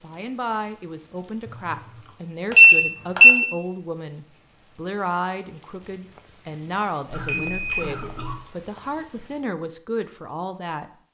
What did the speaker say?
By and by it was opened a crack, and there stood an ugly old woman, blear-eyed and crooked and gnarled as a winter twig, but the heart within her was good for all that.